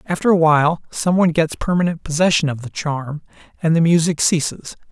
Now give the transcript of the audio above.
After a while, someone gets permanent possession of the charm, and the music ceases,